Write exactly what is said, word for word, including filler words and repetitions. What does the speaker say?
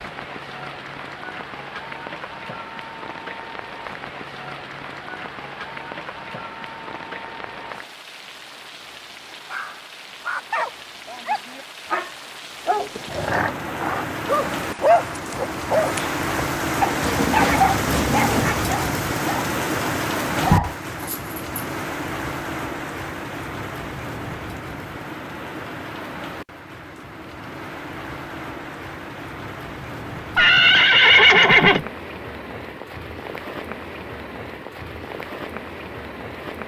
(no speech)